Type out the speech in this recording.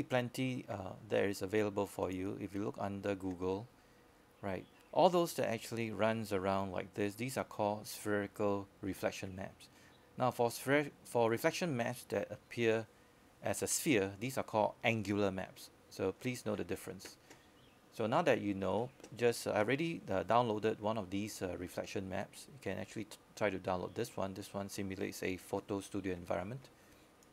plenty there is available for you. If you look under Google, right, all those that actually runs around like this, these are called spherical reflection maps. Now for reflection maps that appear as a sphere, these are called angular maps. So please know the difference. So now that you know, just I already downloaded one of these reflection maps. You can actually try to download this one. This one simulates a photo studio environment.